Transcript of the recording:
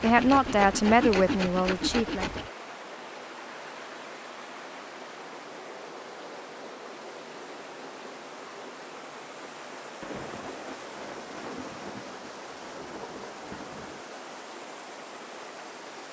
They had not dared to meddle with me while the chief lay.